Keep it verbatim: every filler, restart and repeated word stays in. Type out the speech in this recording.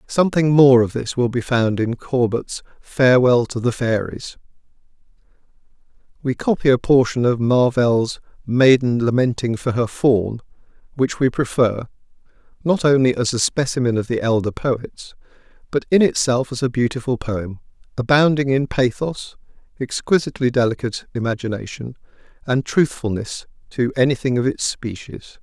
Something more of this will be found in Corbett's Farewell to the Fairies. We copy a portion of Marvell's Maiden Lamenting for Her Fawn, which we prefer, not only as a specimen of the elder poets, but in itself as a beautiful poem, abounding in pathos, exquisitely delicate imagination, and truthfulness to anything of its species.